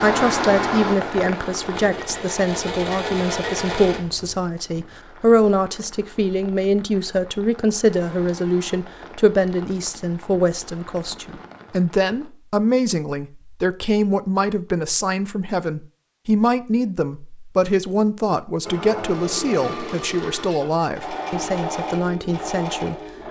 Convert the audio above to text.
I trust that, even if the Empress rejects the sensible arguments of this important society, her own artistic feeling may induce her to reconsider her resolution to abandon Eastern for Western costume. And then, amazingly, there came what might have been a sign from heaven. He might need them, but his one thought was to get to Lucille if she were still alive. The saints of the 19th century